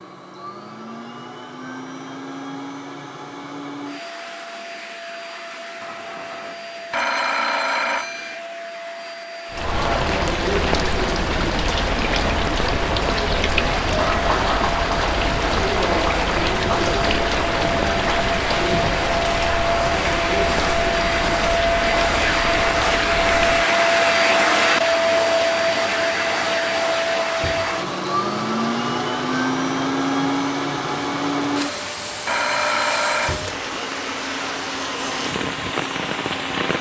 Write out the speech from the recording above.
(no speech)